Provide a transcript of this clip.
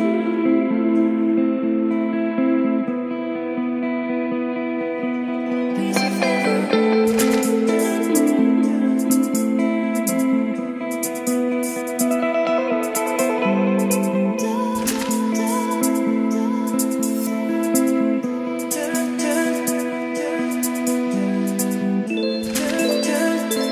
(no speech)